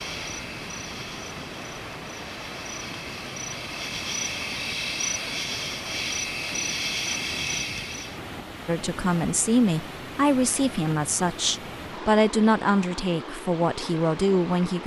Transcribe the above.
To come and see me, I receive him as such, but I do not undertake for what he will do when he